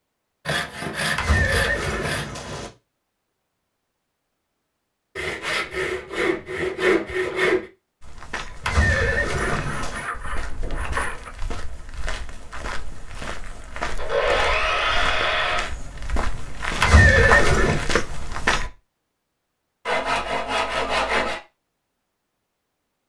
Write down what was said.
(no speech)